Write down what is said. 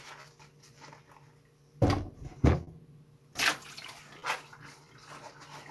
(no speech)